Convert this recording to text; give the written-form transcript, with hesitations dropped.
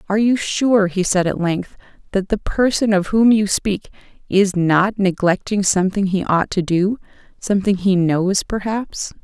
"Are you sure," he said at length, "that the person of whom you speak is not neglecting something he ought to do, something he knows, perhaps?"